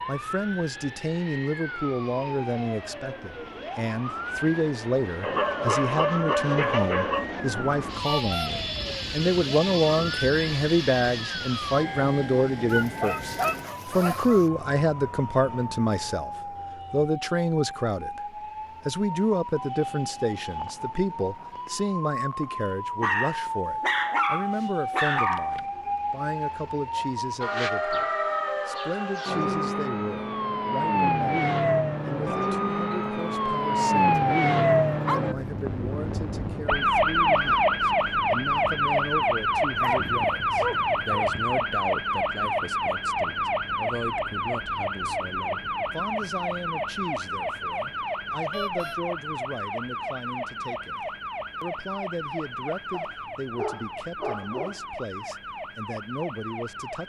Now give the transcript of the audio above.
My friend was detained in Liverpool longer than he expected, and 3 days later, as he hadn't returned home, his wife called on me, and they would run along carrying heavy bags and fight round the door to get in first. From Crewe, I had the compartment to myself, though the train was crowded. As we drew up at the different stations, the people, seeing my empty carriage, would rush for it. I remember a friend of mine buying a couple of cheeses at Liverpool. Splendid cheeses they were, ripe and mellow, and with a 200 horsepower scent that might have been warranted to carry 3 miles and knock a man over at 200 yards. There is no doubt that life was extinct, although it could not have been so long. Fond as I am of cheese, therefore, I heard that George was right in declining to take it. I replied that he had directed they were to be kept in a moist place and that nobody was to touch